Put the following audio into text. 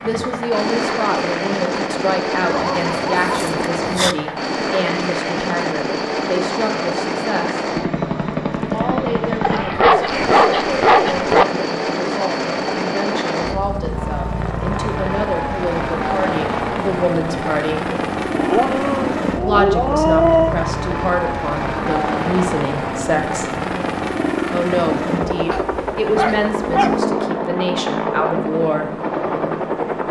This was the only spot where Luna could strike out against the action of this committee and Mr. Taggart. They struck with success. All laid their plans the result of the convention resolved itself into another political party, the Woman's Party. Logic was not pressed too hard upon the reasoning sex. Oh no, indeed. It was men's business to keep the nation out of war.